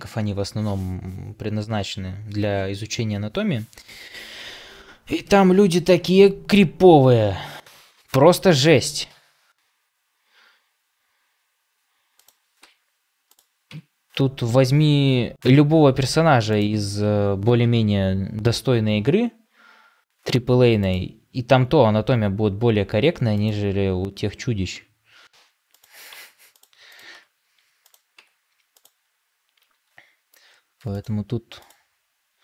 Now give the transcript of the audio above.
так как они в основном предназначены для изучения анатомии. И там люди такие криповые. Просто жесть. Тут возьми любого персонажа из более-менее достойной игры, AAA-ной, и там то анатомия будет более корректная, нежели у тех чудищ. Поэтому тут